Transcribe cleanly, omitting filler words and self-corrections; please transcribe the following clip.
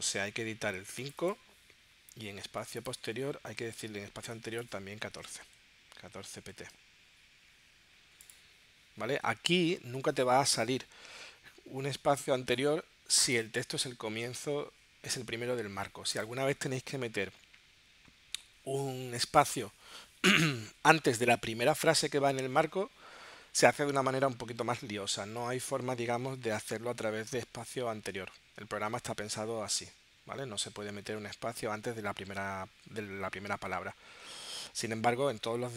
O sea, hay que editar el 5 y en espacio posterior hay que decirle en espacio anterior también 14 pt. ¿Vale? Aquí nunca te va a salir un espacio anterior si el texto es el comienzo, es el primero del marco. Si alguna vez tenéis que meter un espacio antes de la primera frase que va en el marco, se hace de una manera un poquito más liosa. No hay forma, digamos, de hacerlo a través de espacio anterior. El programa está pensado así, ¿vale? No se puede meter un espacio antes de la primera palabra. Sin embargo, en todos los